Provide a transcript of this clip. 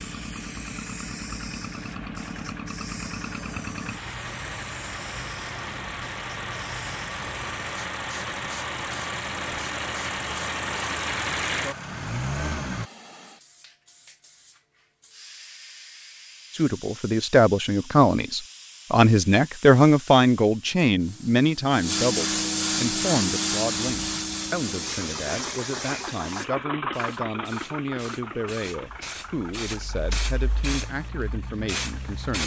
Suitable for the establishing of colonies. On his neck there hung a fine gold chain, many times doubled, and formed of broad link. The island of Trinidad was at that time governed by Don Antonio de Berreo, who, it is said, had obtained accurate information concerning